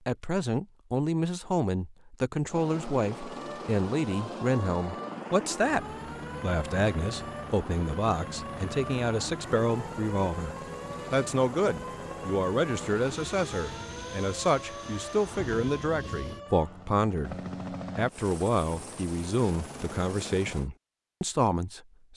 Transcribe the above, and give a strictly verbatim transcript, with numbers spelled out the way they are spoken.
At present, only Missus Homan, the controller's wife, and Lady Rehnhjelm. What's that? Laughed Agnes, opening the box and taking out a six-barreled revolver. That's no good. You are registered as assessor, and as such, you still figure in the directory. Falk pondered. After a while, he resumed the conversation. Installments,